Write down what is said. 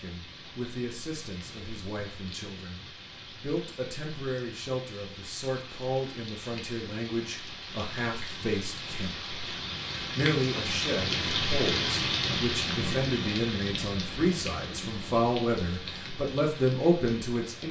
with the assistance of his wife and children, built a temporary shelter of the sort called in the frontier language a half-faced camp, merely a shed with poles, which defended the inmates on 3 sides from foul weather, but left them open to its